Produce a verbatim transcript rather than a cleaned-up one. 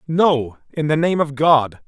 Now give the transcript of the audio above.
No, in the name of God.